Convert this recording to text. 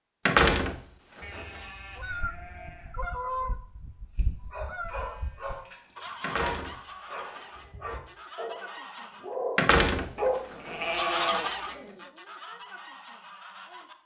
(no speech)